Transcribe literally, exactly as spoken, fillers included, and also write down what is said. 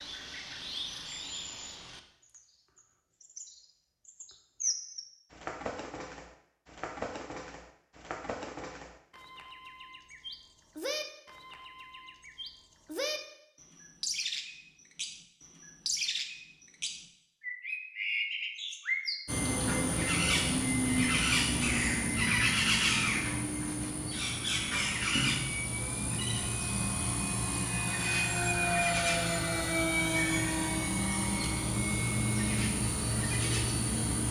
(no speech)